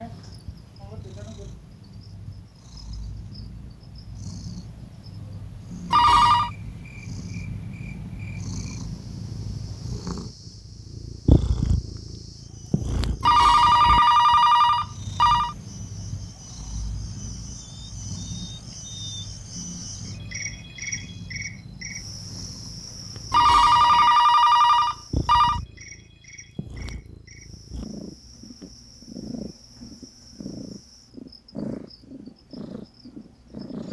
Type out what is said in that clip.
(no speech)